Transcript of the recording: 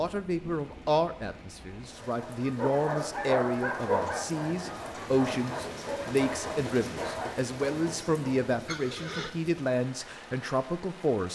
Water vapor of our atmospheres ripen the enormous area of our seas, oceans, lakes and rivers, as well as from the evaporation from heated lands and tropical forests